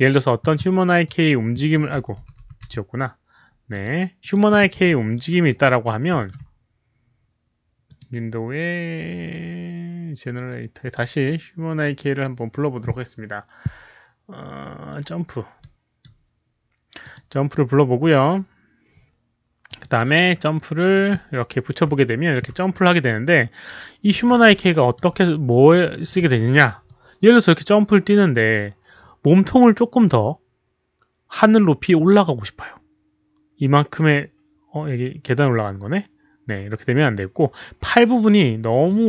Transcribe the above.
예를 들어서 어떤 휴머나이케의 움직임을 지웠구나. 네, 휴머나이케의 움직임이 있다라고 하면 윈도우의 제너레이터에 다시 휴머나이케를 한번 불러보도록 하겠습니다. 점프를 불러보고요. 그 다음에 점프를 이렇게 붙여보게 되면 이렇게 점프를 하게 되는데, 이 휴머나이케가 어떻게 뭐에 쓰게 되느냐, 예를 들어서 이렇게 점프를 뛰는데 몸통을 조금 더 하늘 높이 올라가고 싶어요. 이만큼의 여기 계단 올라가는 거네. 네, 이렇게 되면 안 되고, 팔 부분이 너무